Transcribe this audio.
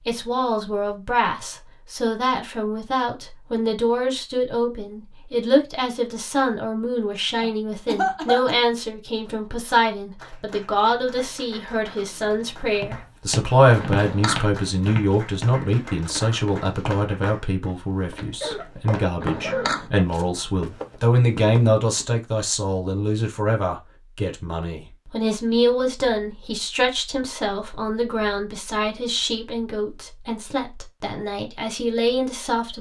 Its walls were of brass, so that from without, when the doors stood open, it looked as if the sun or moon were shining within. No answer came from Poseidon, but the god of the sea heard his son's prayer. The supply of bad newspapers in New York does not meet the insatiable appetite of our people for refuse, and garbage, and moral swill. Though in the game thou dost stake thy soul, and lose it forever, get money. When his meal was done, he stretched himself on the ground beside his sheep and goats, and slept. That night, as he lay in the soft